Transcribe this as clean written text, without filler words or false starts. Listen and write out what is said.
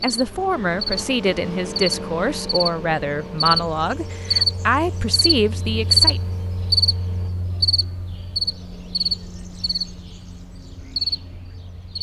As the former proceeded in his discourse, or rather monologue, I perceived the excitement.